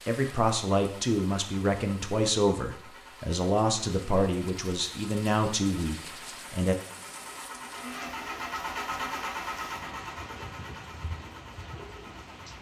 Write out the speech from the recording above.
Every proselyte, too, must be reckoned twice over, as a loss to the party which was even now too weak, and at